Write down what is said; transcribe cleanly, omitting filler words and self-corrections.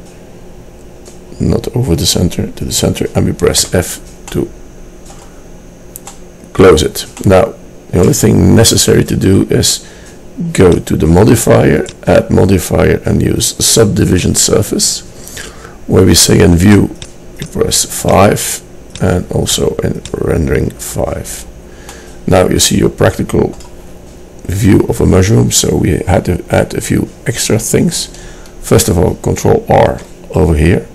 not over the center, to the center, and we press F to close it. Now the only thing necessary to do is go to the modifier, add modifier, and use subdivision surface, where we say in view we press 5 and also in rendering 5. Now you see your practical view of a mushroom, so we had to add a few extra things. First of all, Control R over here